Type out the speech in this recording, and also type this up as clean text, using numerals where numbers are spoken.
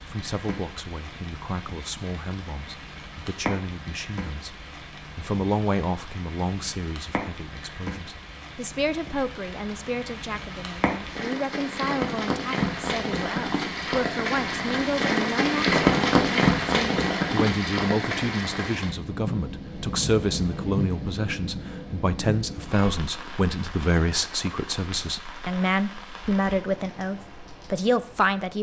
From several blocks away came the crackle of small hand bombs, like the churning of machine guns, and from a long way off came a long series of heavy explosions. The spirit of Popery and the spirit of Jacobinism, irreconcilable antagonists everywhere else, were for once mingled in an unnatural and portentous union. He went into the multitudinous divisions of the government, took service in the colonial possessions, and by tens of thousands went into the various secret services. "Young man," he muttered with an oath, "but you'll find that you